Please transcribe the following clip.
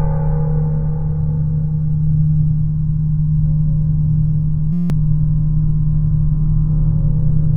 (no speech)